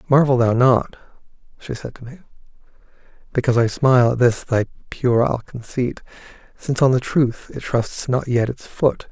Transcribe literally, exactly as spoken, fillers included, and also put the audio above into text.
Marvel thou not, she said to me, because I smile at this thy puerile conceit, since on the truth it trusts not yet its foot,